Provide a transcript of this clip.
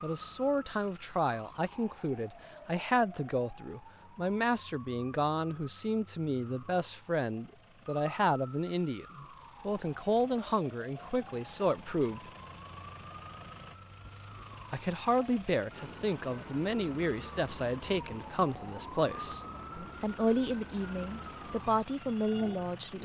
but a sore time of trial I concluded I had to go through, my master being gone, who seemed to me the best friend that I had of an Indian, both in cold and hunger, and quickly so it proved. I could hardly bear to think of the many weary steps I had taken to come to this place. And early in the evening, the party from Milner Lodge returned.